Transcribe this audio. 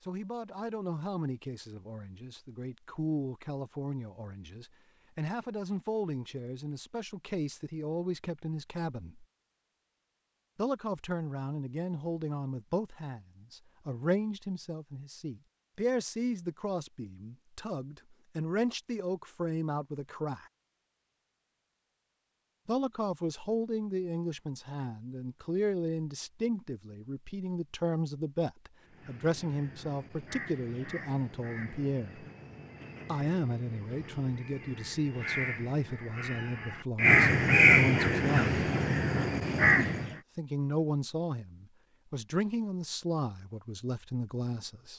So he bought I don't know how many cases of oranges, the great cool California oranges, and half a dozen folding chairs in a special case that he always kept in his cabin. Dólokhov turned round and again holding on with both hands, arranged himself in his seat. Pierre seized the crossbeam, tugged, and wrenched the oak frame out with a crack. Dólokhov was holding the Englishman's hand and clearly and distinctly repeating the terms of the bet, addressing himself particularly to Anatole and Pierre. "I am, at any rate, trying to get you to see what sort of life it was I led with Florence was like." Thinking no one saw him, was drinking on the sly what was left in the glasses.